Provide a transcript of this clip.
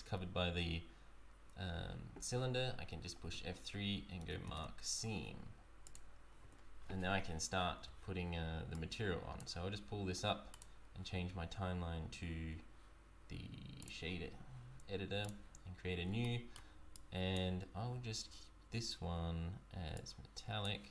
covered by the cylinder, I can just push F3 and go mark seam. And now I can start putting the material on. So I'll just pull this up and change my timeline to the shader editor and create a new, and I'll just keep this one as metallic